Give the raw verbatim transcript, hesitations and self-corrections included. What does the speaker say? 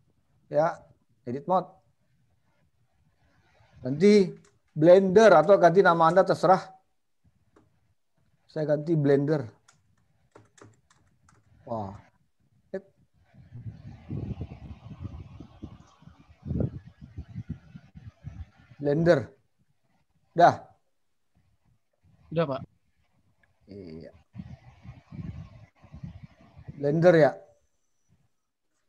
Ya, edit mode. Nanti Blender atau ganti nama Anda terserah. Saya ganti Blender. Wah. Blender. Dah. Udah, Pak. Iya. Blender ya.